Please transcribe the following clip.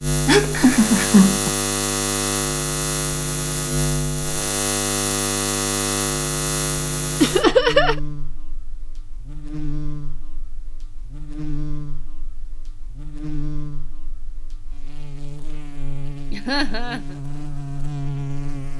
(no speech)